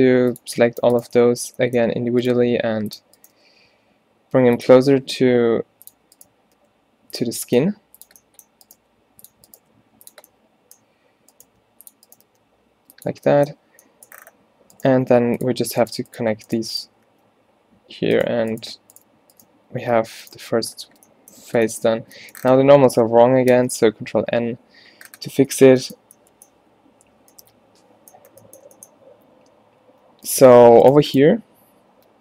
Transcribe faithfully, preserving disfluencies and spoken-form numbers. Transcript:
to select all of those again individually and bring them closer to to the skin. Like that. And then we just have to connect these here, and we have the first face done. Now the normals are wrong again, so control N to fix it. So over here